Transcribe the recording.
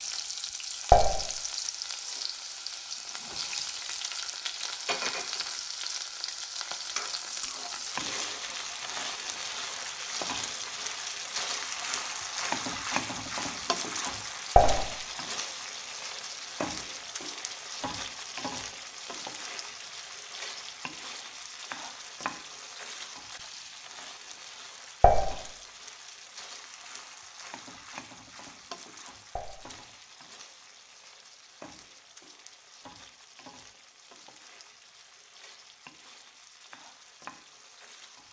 (no speech)